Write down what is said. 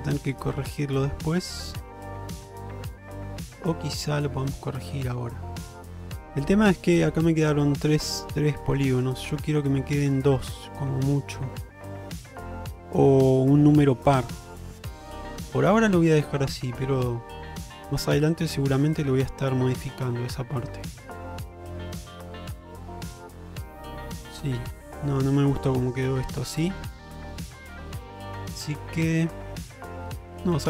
Tendrán que corregirlo después. O quizá lo podemos corregir ahora. El tema es que acá me quedaron 3 polígonos. Yo quiero que me queden 2, como mucho. O un número par. Por ahora lo voy a dejar así, pero más adelante seguramente lo voy a estar modificando esa parte. Sí, no me gustó cómo quedó esto así. Así que... no,